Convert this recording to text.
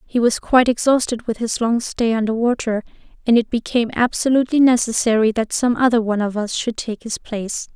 He was quite exhausted with his long stay underwater, and it became absolutely necessary that some other one of us should take his place.